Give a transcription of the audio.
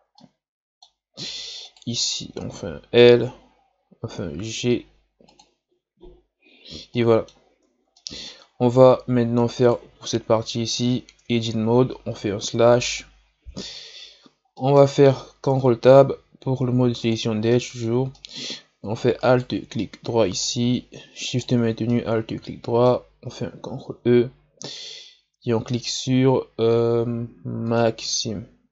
Ici on fait un L, on fait un G, et voilà. On va maintenant faire pour cette partie ici, Edit Mode, on fait un slash, on va faire CTRL Tab pour le mode de sélection d'Edge toujours, on fait Alt clic droit ici, Shift maintenu, Alt clic droit, on fait un CTRL E, et on clique sur Maxime.